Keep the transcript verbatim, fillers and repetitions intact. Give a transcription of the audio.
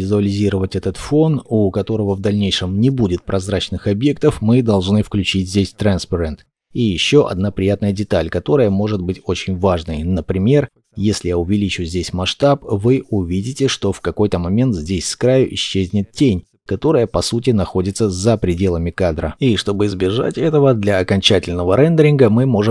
визуализировать этот фон, у которого в дальнейшем не будет прозрачных объектов, мы должны включить здесь Transparent. И еще одна приятная деталь, которая может быть очень важной. Например, если я увеличу здесь масштаб, вы увидите, что в какой-то момент здесь с краю исчезнет тень, которая по сути находится за пределами кадра. И чтобы избежать этого, для окончательного рендеринга мы можем